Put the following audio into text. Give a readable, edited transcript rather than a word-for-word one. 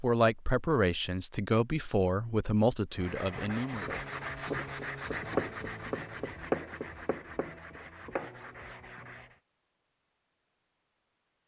were like preparations to go before with a multitude of innumerable.